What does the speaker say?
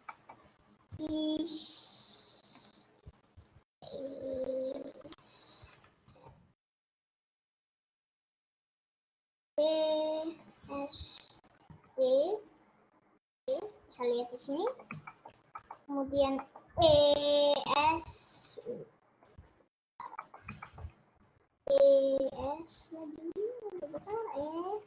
Bisa lihat di sini. Kemudian ES lagi besar